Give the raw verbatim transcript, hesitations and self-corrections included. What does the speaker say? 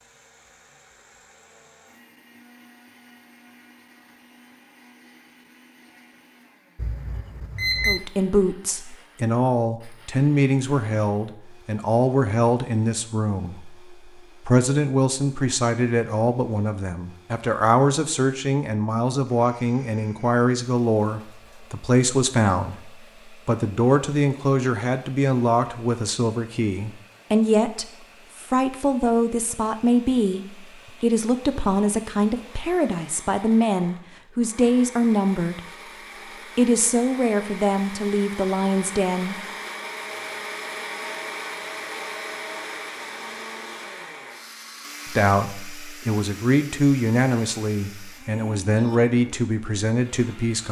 In boots. In all, ten meetings were held, and all were held in this room. President Wilson presided at all but one of them. After hours of searching and miles of walking and inquiries galore, the place was found. But the door to the enclosure had to be unlocked with a silver key. And yet, frightful though this spot may be, it is looked upon as a kind of paradise by the men whose days are numbered. It is so rare for them to leave the lion's den. Doubt. It was agreed to unanimously, and it was then ready to be presented to the Peace Conference.